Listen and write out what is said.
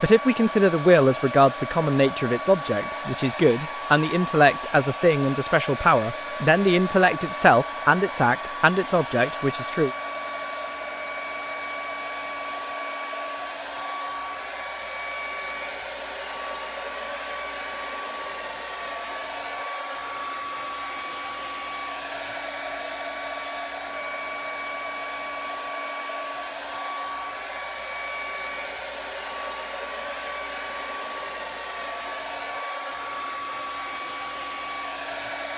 But if we consider the will as regards the common nature of its object, which is good, and the intellect as a thing under special power, then the intellect itself, and its act, and its object, which is true,